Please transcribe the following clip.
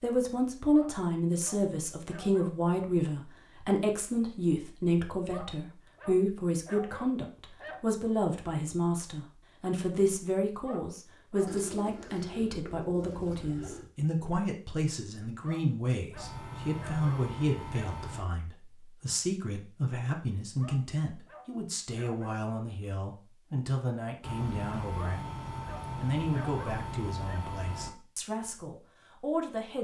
There was once upon a time in the service of the King of Wide River an excellent youth named Corvetto, who, for his good conduct, was beloved by his master, and for this very cause was disliked and hated by all the courtiers. In the quiet places and the green ways, he had found what he had failed to find, the secret of happiness and content. He would stay a while on the hill until the night came down over it, and then he would go back to his own place. This rascal ordered the head